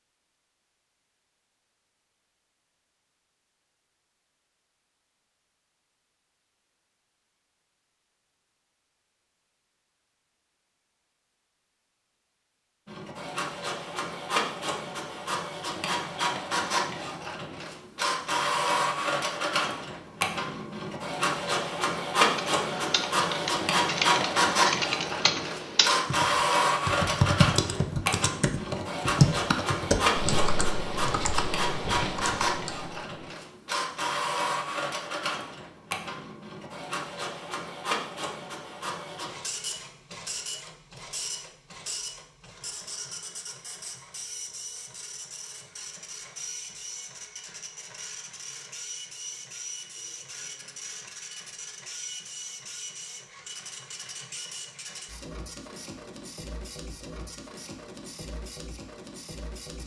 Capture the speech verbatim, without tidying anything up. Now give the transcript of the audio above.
(no speech)